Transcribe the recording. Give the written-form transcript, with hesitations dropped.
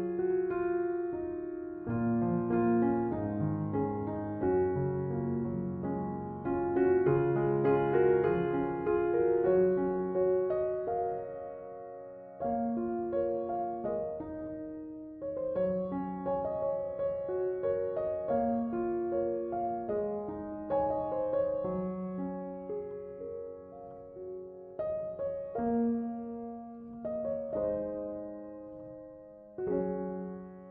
(no speech)